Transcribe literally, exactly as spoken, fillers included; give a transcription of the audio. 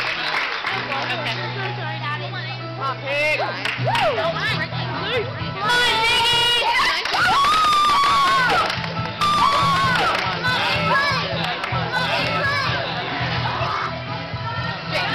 (no speech)